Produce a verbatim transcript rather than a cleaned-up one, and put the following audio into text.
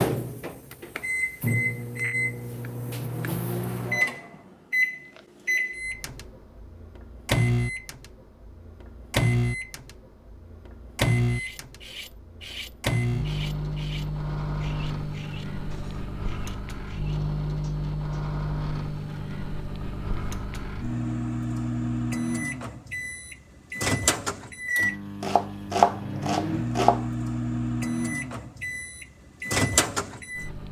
(no speech)